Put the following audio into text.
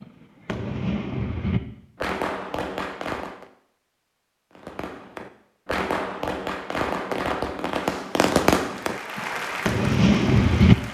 (no speech)